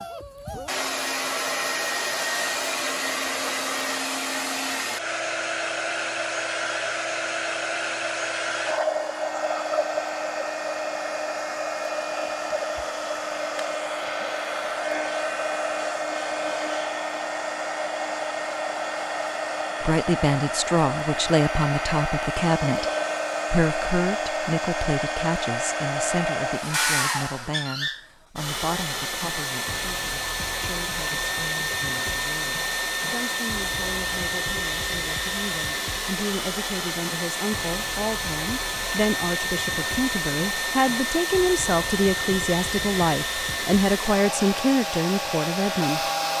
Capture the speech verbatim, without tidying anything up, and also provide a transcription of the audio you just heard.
Brightly banded straw which lay upon the top of the cabinet, a pair of curved, nickel-plated catches in the center of the insulated metal band on the bottom of the copper-wood table showed how the springs were arrayed. Dunstan was born of noble parents in the West of England, and being educated under his uncle, Aldhelm, then Archbishop of Canterbury, had betaken himself to the ecclesiastical life, and had acquired some character in the court of Edmund.